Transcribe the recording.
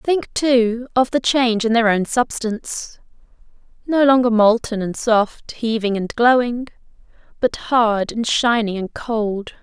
Think, too, of the change in their own substance. No longer molten and soft, heaving and glowing, but hard and shiny and cold,